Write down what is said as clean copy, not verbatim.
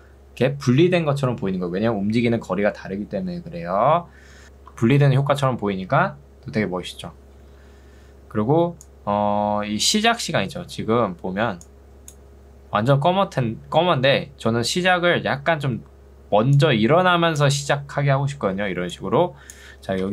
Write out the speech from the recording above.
이렇게 분리된 것처럼 보이는 거예요. 왜냐면 움직이는 거리가 다르기 때문에 그래요. 분리되는 효과처럼 보이니까 또 되게 멋있죠. 그리고 이 시작 시간이죠. 지금 보면 완전 검은데 저는 시작을 약간 좀 먼저 일어나면서 시작하게 하고 싶거든요. 이런 식으로. 자, 여기